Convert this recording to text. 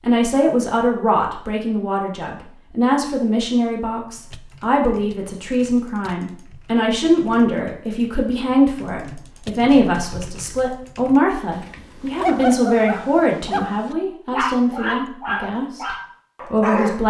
and I say it was utter rot breaking the water jug. And as for the missionary box, I believe it's a treason crime, and I shouldn't wonder if you could be hanged for it, if any of us was to split. Oh, Martha, we haven't been so very horrid to you, have we? Asked Anthea, aghast. Over his